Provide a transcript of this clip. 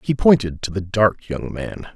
He pointed to the dark young man.